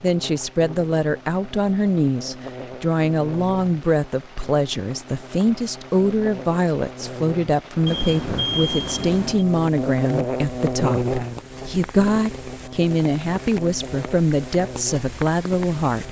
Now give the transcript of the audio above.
Then she spread the letter out on her knees, drawing a long breath of pleasure as the faintest odor of violets floated up from the paper, with its dainty monogram at the top. "You got?" came in a happy whisper from the depths of a glad little heart.